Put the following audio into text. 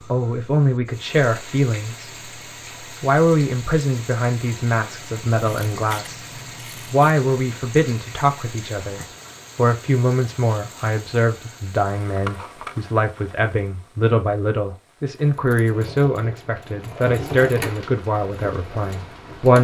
Oh, if only we could share our feelings. Why were we imprisoned behind these masks of metal and glass? Why were we forbidden to talk with each other? For a few moments more, I observed the dying man, whose life was ebbing, little by little. This inquiry was so unexpected that I stared at him a good while without replying.